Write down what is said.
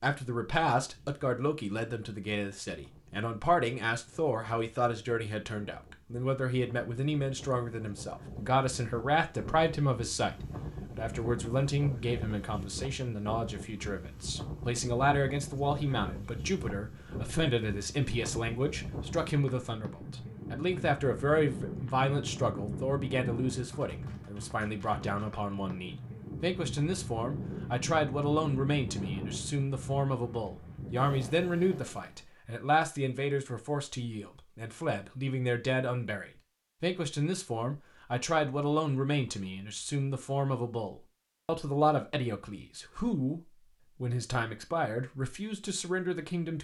After the repast, Utgard-Loki led them to the gate of the city, and on parting asked Thor how he thought his journey had turned out, and whether he had met with any men stronger than himself. The goddess in her wrath deprived him of his sight, but afterwards relenting, gave him in compensation the knowledge of future events. Placing a ladder against the wall, he mounted, but Jupiter, offended at his impious language, struck him with a thunderbolt. At length, after a very violent struggle, Thor began to lose his footing, and was finally brought down upon one knee. Vanquished in this form, I tried what alone remained to me, and assumed the form of a bull. The armies then renewed the fight, and at last the invaders were forced to yield, and fled, leaving their dead unburied. Vanquished in this form, I tried what alone remained to me, and assumed the form of a bull. Fell to the lot of Eteocles, who, when his time expired, refused to surrender the kingdom to